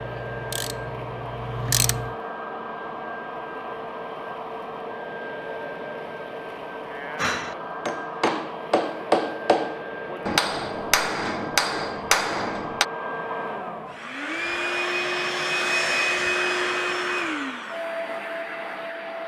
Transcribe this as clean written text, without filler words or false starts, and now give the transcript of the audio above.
(no speech)